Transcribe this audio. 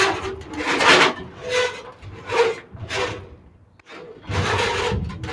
(no speech)